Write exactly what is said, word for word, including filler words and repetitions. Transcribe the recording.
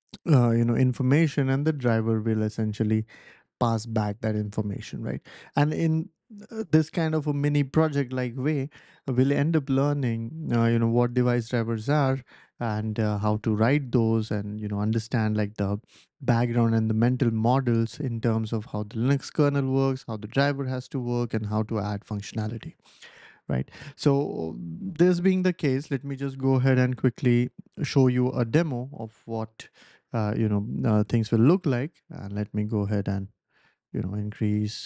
uh, you know information, and the driver will essentially pass back that information, right? And in uh, this kind of a mini project like way, we'll end up learning uh, you know what device drivers are, and uh, how to write those, and you know understand like the background and the mental models in terms of how the Linux kernel works, how the driver has to work, and how to add functionality, right? So this being the case, let me just go ahead and quickly show you a demo of what uh, you know uh, things will look like, and let me go ahead and you know increase